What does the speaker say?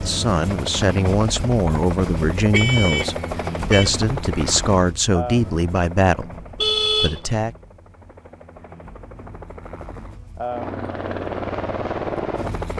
The sun was setting once more over the Virginia hills, destined to be scarred so deeply by battle. But attack...